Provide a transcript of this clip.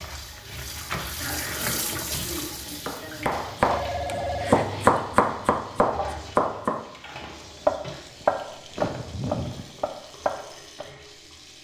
(no speech)